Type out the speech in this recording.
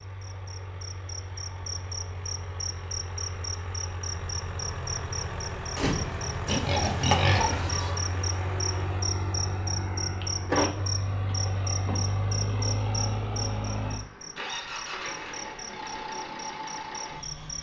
(no speech)